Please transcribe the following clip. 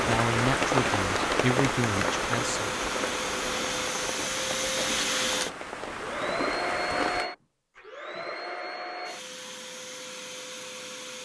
our natural God, everything which has such.